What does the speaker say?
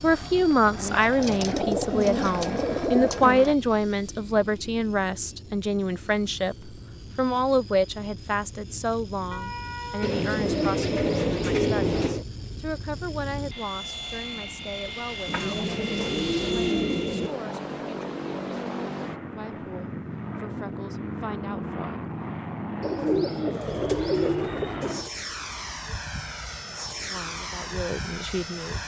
For a few months I remained peaceably at home, in the quiet enjoyment of liberty and rest, and genuine friendship, from all of which I had fasted so long, and in the earnest prosecution of my studies, to recover what I had lost during my stay at Wellwood House, by making stores for future use. My pool, for Freckles' "find out" frog, was lying about woods, and she'd moved.